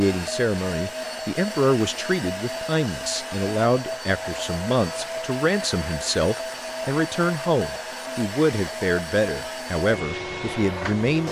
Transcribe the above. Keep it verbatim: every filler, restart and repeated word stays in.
initiating ceremony, the emperor was treated with kindness and allowed, after some months, to ransom himself and return home. He would have fared better, however, if he had remained